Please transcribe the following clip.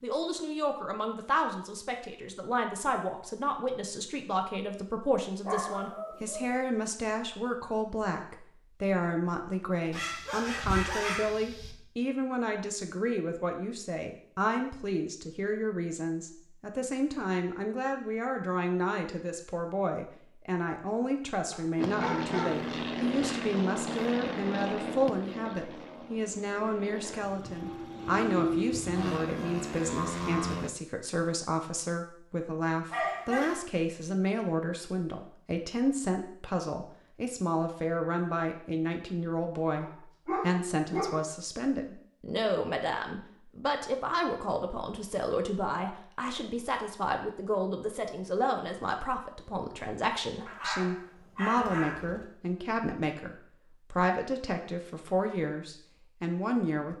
The oldest New Yorker among the thousands of spectators that lined the sidewalks had not witnessed a street blockade of the proportions of this one. His hair and mustache were coal black. They are a motley gray. On the contrary, Billy, even when I disagree with what you say, I'm pleased to hear your reasons. At the same time, I'm glad we are drawing nigh to this poor boy, and I only trust we may not be too late. He used to be muscular and rather full in habit. He is now a mere skeleton. I know if you send word it means business, answered the Secret Service officer with a laugh. The last case is a mail-order swindle, a 10-cent puzzle, a small affair run by a 19-year-old boy, and sentence was suspended. No, madame. But if I were called upon to sell or to buy, I should be satisfied with the gold of the settings alone as my profit upon the transaction. Model maker and cabinet maker, private detective for 4 years, and 1 year with